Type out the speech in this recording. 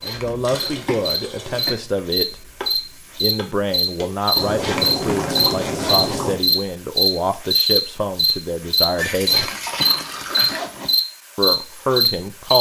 And though love be good, a tempest of it in the brain will not ripen the fruits like a soft steady wind, or waft the ships home to their desired haven. Heard him call